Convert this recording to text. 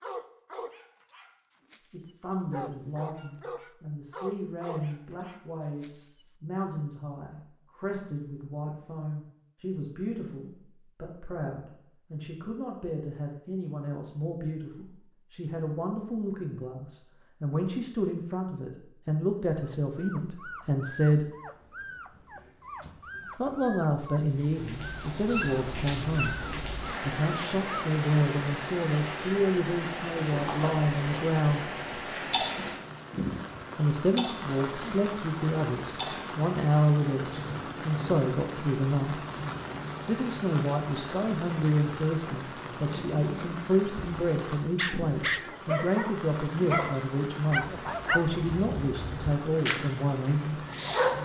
It thundered long, and the sea ran in black waves, mountains high, crested with white foam. She was beautiful, but proud, and she could not bear to have anyone else more beautiful. She had a wonderful looking glass, and when she stood in front of it and looked at herself in it, and said... Not long after, in the evening, the 7 dwarfs came home. And how shocked they were when they saw their dear little Snow White lying on the ground. And the 7th dwarf slept with the others, 1 hour with each, and so got through the night. Little Snow White was so hungry and thirsty that she ate some fruit and bread from each plate, and drank a drop of milk out of each mug, for she did not wish to take all from one only.